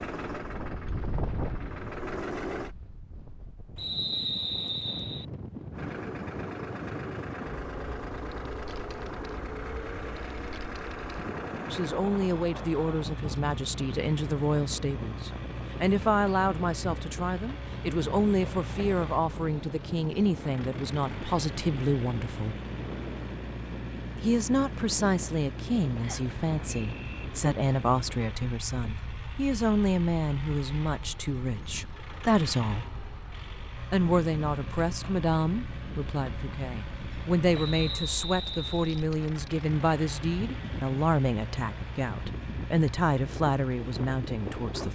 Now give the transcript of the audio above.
Horses only await the orders of His Majesty to enter the royal stables, and if I allowed myself to try them, it was only for fear of offering to the king anything that was not positively wonderful. "He is not precisely a king, as you fancy," said Anne of Austria to her son. "He is only a man who is much too rich. That is all." "And were they not oppressed, madame," replied Fouquet, "when they were made to sweat the 40 millions given by this deed?" An alarming attack of gout, and the tide of flattery was mounting towards the